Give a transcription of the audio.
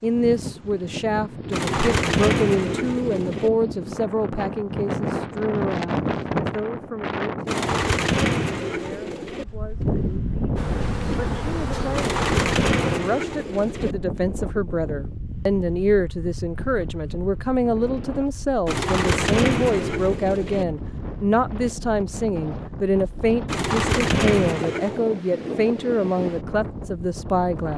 In this were the shaft of a ship broken in two and the boards of several packing cases strewn around, as though from a great distance it was beneath people. But she was afraid, and rushed at once to the defense of her brother. Lend an ear to this encouragement, and were coming a little to themselves when the same voice broke out again, not this time singing, but in a faint, distant wail that echoed yet fainter among the clefts of the spyglass.